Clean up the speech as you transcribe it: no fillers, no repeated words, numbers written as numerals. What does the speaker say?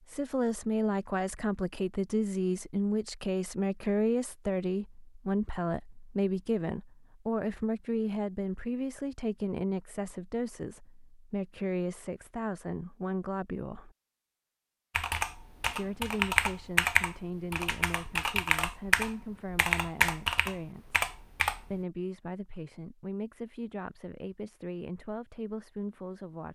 Syphilis may likewise complicate the disease, in which case Mercurius 30, 1 pellet, may be given, or if mercury had been previously taken in excessive doses, Mercurius 6000, 1 globule. Curative indications contained in the American Seagulls have been confirmed by my own experience. When abused by the patient, we mix a few drops of Apis 3 in 12 tablespoonfuls of water